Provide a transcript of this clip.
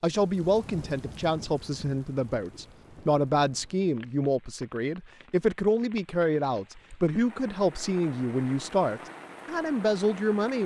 I shall be well content if chance helps us into the boat. Not a bad scheme, Eumolpus agreed, if it could only be carried out, but who could help seeing you when you start? I had embezzled your money